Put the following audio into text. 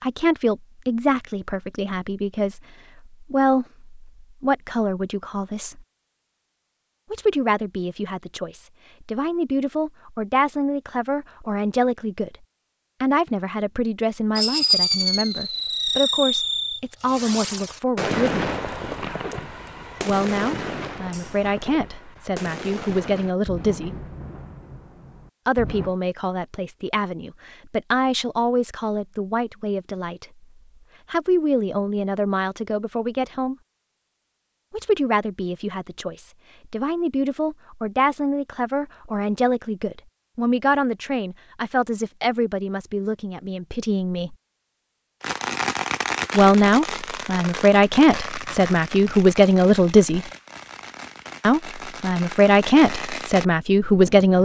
I can't feel exactly perfectly happy because, well, what color would you call this? Which would you rather be if you had the choice? Divinely beautiful, or dazzlingly clever, or angelically good? And I've never had a pretty dress in my life that I can remember. But of course, it's all the more to look forward to, isn't it? Well now, I'm afraid I can't, said Matthew, who was getting a little dizzy. Other people may call that place the Avenue, but I shall always call it the White Way of Delight. Have we really only another mile to go before we get home? Which would you rather be if you had the choice? Divinely beautiful, or dazzlingly clever, or angelically good? When we got on the train, I felt as if everybody must be looking at me and pitying me. Well now, I'm afraid I can't, said Matthew, who was getting a little dizzy. Now, I'm afraid I can't, said Matthew, who was getting a